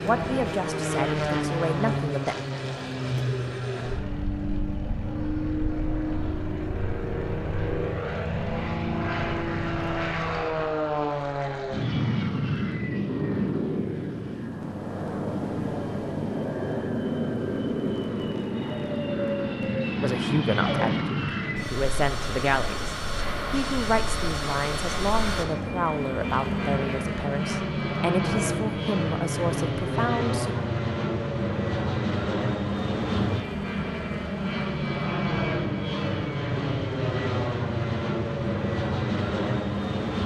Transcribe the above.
What we have just said takes away nothing of that. Was a Huguenot attitude, who was sent to the galleys. He who writes these lines has long been a prowler about the barriers of Paris, and it is for him a source of profound